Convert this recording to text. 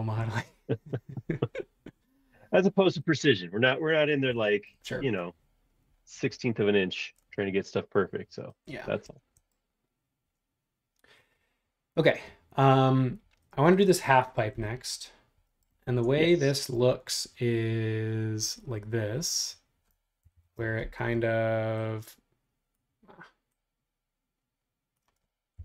modeling. As opposed to precision. We're not in there like, sure, you know, 1/16 of an inch trying to get stuff perfect. So yeah, that's all. Okay. I want to do this half pipe next. And the way this looks is like this, where it kind of,